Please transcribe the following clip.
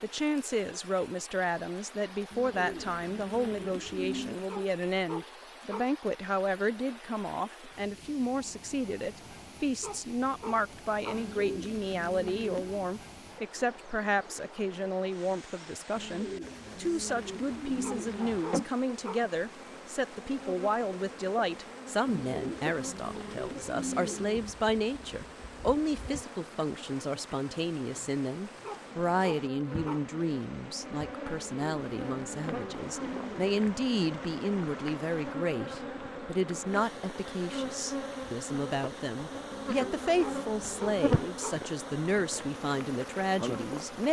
"The chance is," wrote Mr. Adams, "that before that time the whole negotiation will be at an end." The banquet, however, did come off, and a few more succeeded it, feasts not marked by any great geniality or warmth, except perhaps occasionally warmth of discussion. Two such good pieces of news coming together set the people wild with delight. "Some men," Aristotle tells us, "are slaves by nature. Only physical functions are spontaneous in them. Variety in human dreams, like personality among savages, may indeed be inwardly very great, but it is not efficacious about them. Yet the faithful slaves, such as the nurse we find in the tragedies, may